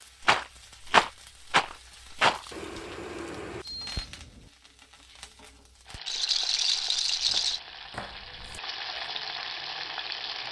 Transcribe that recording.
(no speech)